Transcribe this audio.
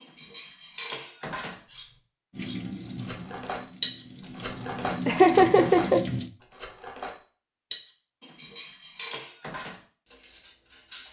(no speech)